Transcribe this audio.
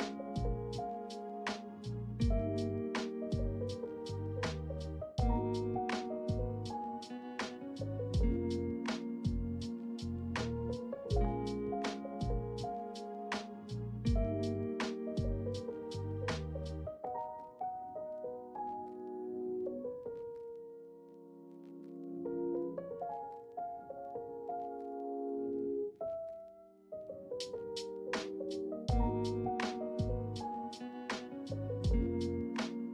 (no speech)